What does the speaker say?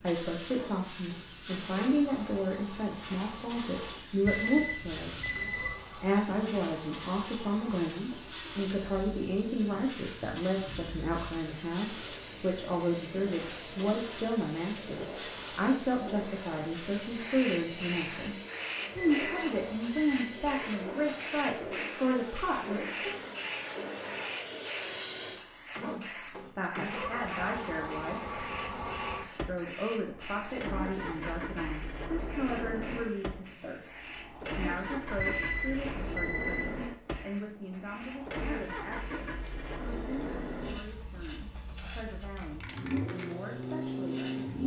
I brushed it softly, and finding that door inside a small closet, knew at once where I was. As I was and tossed upon the ground, and could hardly be anything righteous that left such an outcry in the house, which, although deserted, was still my master. I felt justified in searching further into the matter. He held it and ran back in a great fright, for the pot was... Thou hast had thy share of life. Strode over the prostrate body and darted on. This, however, relieved his thirst. Now his approach truly started drinking, and with the indomitable spirit of action, treasure valley, and more especially